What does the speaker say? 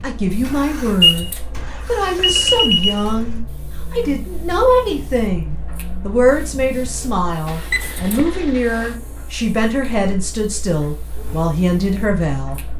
I give you my word. But I was so young. I didn't know anything. The words made her smile, and moving nearer, she bent her head and stood still while he undid her veil.